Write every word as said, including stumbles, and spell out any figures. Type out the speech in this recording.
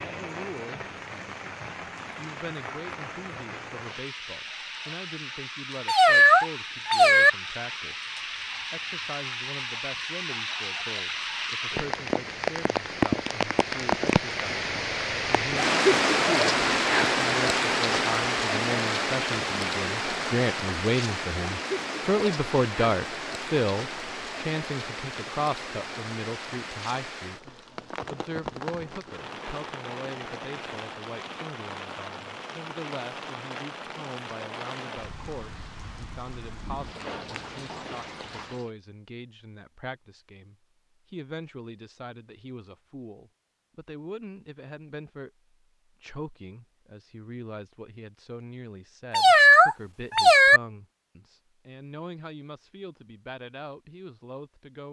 Rule, you've been a great enthusiast over baseball, and I didn't think you'd let a slight cold keep you away from practice. Exercise is one of the best remedies for a cold. If a person takes care of himself and his exercise, time for the morning session to begin, Grant was waiting for him. Shortly before dark, Phil, chancing to take a crosscut from Middle Street to High Street, observed Roy Hooker pelting away with a baseball at the white finger on the ball. Nevertheless, when he reached home by a roundabout course, he found it impossible to sneak talk to the boys engaged in that practice game. He eventually decided that he was a fool. But they wouldn't if it hadn't been for... Choking, as he realized what he had so nearly said, Hooker bit his tongue. And knowing how you must feel to be batted out, he was loath to go